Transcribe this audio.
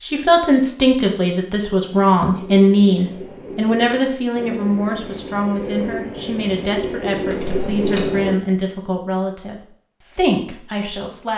She felt instinctively that this was wrong and mean, and whenever the feeling of remorse was strong within her, she made a desperate effort to please her grim and difficult relative. "Think! I shall slap